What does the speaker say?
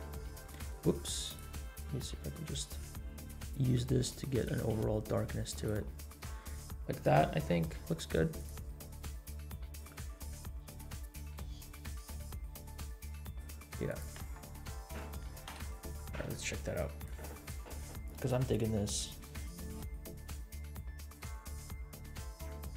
Whoops. Let me see if I can just use this to get an overall darkness to it. Like that, I think looks good. Yeah. All right, let's check that out. Because I'm digging this.